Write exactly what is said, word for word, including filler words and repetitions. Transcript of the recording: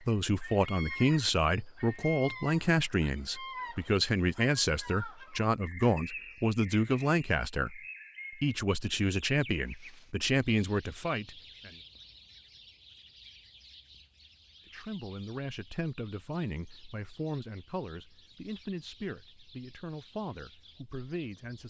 Those who fought on the king's side were called Lancastrians, because Henry's ancestor, John of Gaunt, was the Duke of Lancaster. Each was to choose a champion. The champions were to fight and to tremble in the rash attempt of defining, by forms and colors, the infinite spirit, the eternal Father, who pervades and sustains